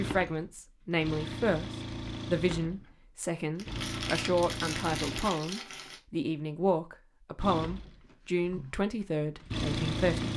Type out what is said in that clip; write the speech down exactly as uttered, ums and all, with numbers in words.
fragments, namely first, The Vision, second, a short untitled poem, The Evening Walk, a poem, June twenty-third, eighteen thirty.